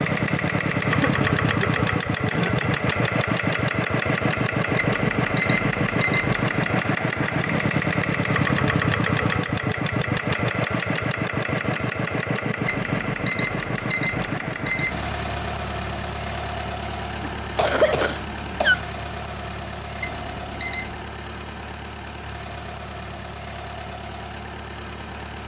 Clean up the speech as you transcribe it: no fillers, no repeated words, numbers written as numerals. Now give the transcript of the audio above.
(no speech)